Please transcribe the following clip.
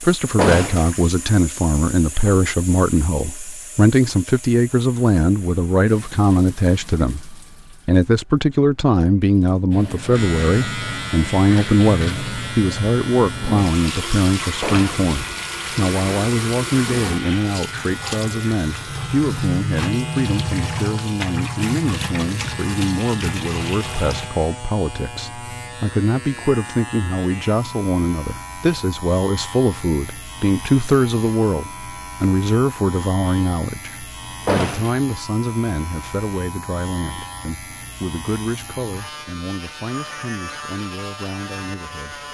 Christopher Badcock was a tenant farmer in the parish of Martinhoe, renting some 50 acres of land with a right of common attached to them. And at this particular time, being now the month of February, and fine open weather, he was hard at work plowing and preparing for spring corn. Now while I was walking daily in and out great crowds of men, few of whom had any freedom from the cares of money, and many of whom were even morbid with a worse pest called politics, I could not be quit of thinking how we jostle one another. This as well is full of food, being 2/3 of the world, and reserved for devouring knowledge. By the time the sons of men have fed away the dry land, and with a good rich color and one of the finest tenders anywhere around our neighborhood,